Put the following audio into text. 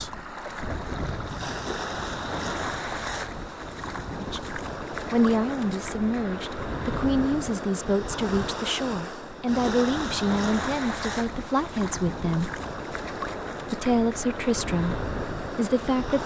When the island is submerged, the Queen uses these boats to reach the shore, and I believe she now intends to fight the Flatheads with them. The tale of Sir Tristram is the fact that